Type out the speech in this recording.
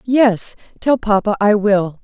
Yes, tell Papa I will.